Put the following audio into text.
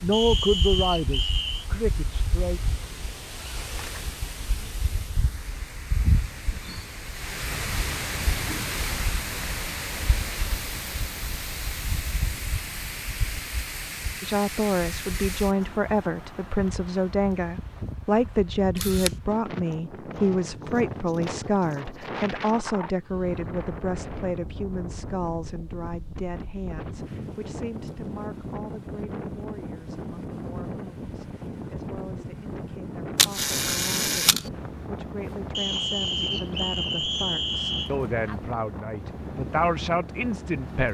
Nor could the riders. Cricket straight. Jah Thoris would be joined forever to the Prince of Zodanga. Like the Jed who had brought me, he was frightfully scarred, and also decorated with a breastplate of human skulls and dried dead hands, which seemed to mark all the greater warriors among the War Moons, as well as to indicate their awful ferocity, which greatly transcends even that of the Tharks. Go then, proud knight, but thou shalt instant perish.